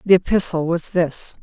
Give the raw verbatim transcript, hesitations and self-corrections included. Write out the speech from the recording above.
The epistle was this: